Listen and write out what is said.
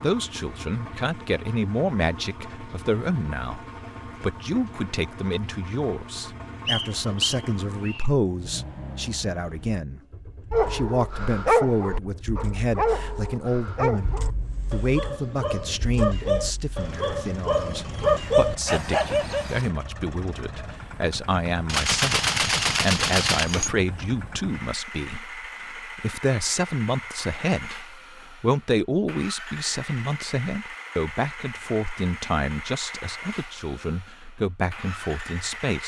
Those children can't get any more magic of their own now, but you could take them into yours. After some seconds of repose, she set out again. She walked bent forward with drooping head like an old woman. The weight of the bucket strained and stiffened her thin arms. "But," said Dickie, very much bewildered, as I am myself, and as I am afraid you too must be, "if they're 7 months ahead, won't they always be 7 months ahead? Go back and forth in time just as other children go back and forth in space.